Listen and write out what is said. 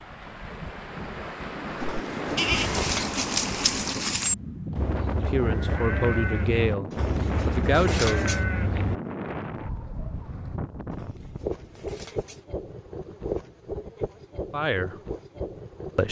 Appearance foreboded a gale, but the gauchos fire.